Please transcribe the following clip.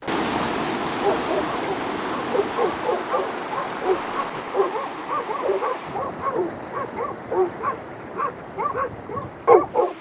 (no speech)